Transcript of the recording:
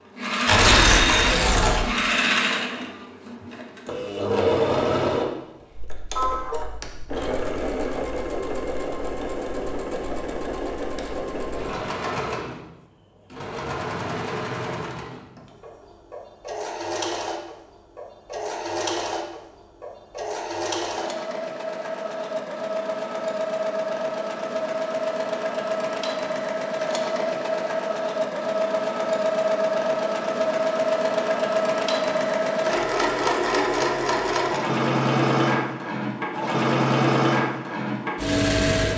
(no speech)